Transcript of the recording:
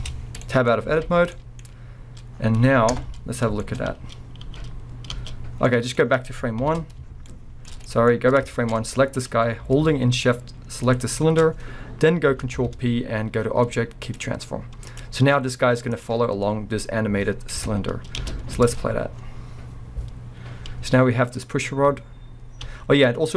tab out of edit mode. And now let's have a look at that. Okay, just go back to frame 1. Sorry, go back to frame 1, select this guy, holding in shift, select the cylinder, then go Control P and go to Object, Keep Transform. So now this guy is going to follow along this animated cylinder. So let's play that. So now we have this pusher rod. Oh yeah, and also